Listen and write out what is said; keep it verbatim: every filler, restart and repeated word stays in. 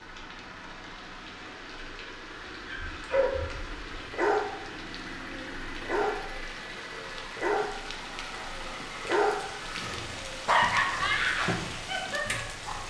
(no speech)